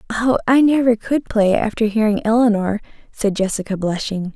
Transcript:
"Oh, I never could play after hearing Eleanor," said Jessica, blushing.